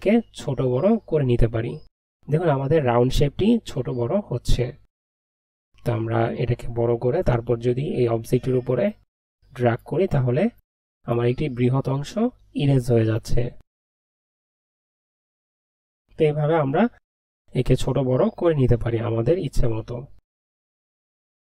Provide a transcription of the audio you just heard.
কে ছোট বড় করে নিতে পারি। দেখুন আমাদের রাউন্ড শেপটি ছোট বড় হচ্ছে। তো আমরা এটাকে বড় করে তারপর যদি এই অবজেক্টের উপরে ড্র্যাগ করি তাহলে আমার একটি বৃহৎ অংশ ইরেজ হয়ে যাচ্ছে। তো এইভাবে আমরা একে ছোট বড় করে নিতে পারি আমাদের ইচ্ছে মতো।